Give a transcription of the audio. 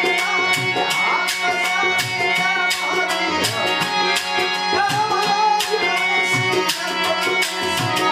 (no speech)